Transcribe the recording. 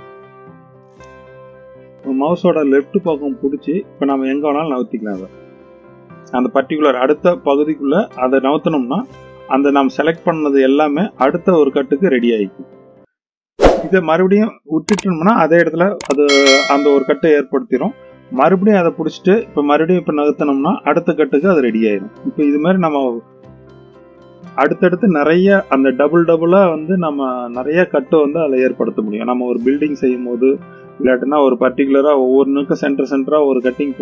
மவுஸோட left பக்கம் பிடிச்சி இப்போ நம்ம எங்கே வேணாலும் நகர்த்திக்கலாம். அதை அந்த பர்டிகுலர் அடுத்த பகுதிக்குள்ளே அதை நகர்த்தணும்னா அந்த நம்ம செலக்ட் பண்ணது எல்லாமே அடுத்த ஒரு கட்டுக்கு ரெடி ஆகிக்கும். இதை மறுபடியும் விட்டுட்டோம்னா அதே இடத்துல அது அந்த ஒரு கட்டை ஏற்படுத்திடும். மறுபடியும் அதை பிடிச்சிட்டு இப்போ மறுபடியும் இப்போ நகர்த்தினோம்னா அடுத்த கட்டுக்கு அது ரெடி ஆயிடும். இப்போ இது மாதிரி நம்ம அடுத்தடுத்து நிறைய அந்த டபுளாக வந்து நம்ம நிறைய கட்டு வந்து அதில் ஏற்படுத்த முடியும். நம்ம ஒரு பில்டிங் செய்யும் போது இல்லாட்டினா ஒரு பர்டிகுலராக ஒவ்வொன்றுக்கும் சென்டராக ஒரு கட்டிங்